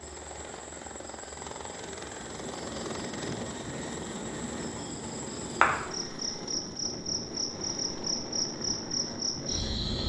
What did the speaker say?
(no speech)